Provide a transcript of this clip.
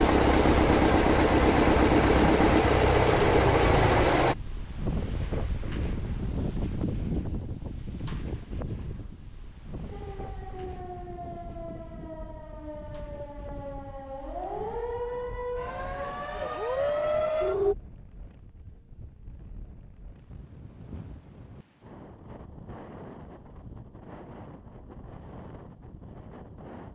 (no speech)